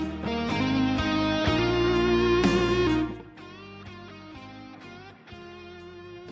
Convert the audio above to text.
(no speech)